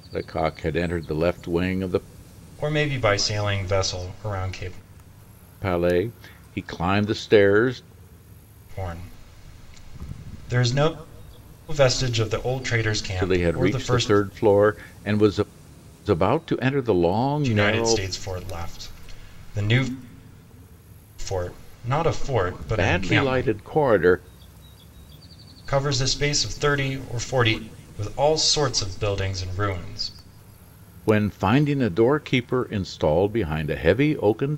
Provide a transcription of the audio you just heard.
Lecoq had entered the left wing of the... Or maybe by sailing vessel around Cape Palais. He climbed the stairs. There is no vestige of the old traders' camp. Till he had reached the third floor and was about to enter the long, United States fort left. The new fort, not a fort, but an badly lighted corridor, covers a space of 30 or 40 with all sorts of buildings and ruins. When finding a doorkeeper installed behind a heavy oaken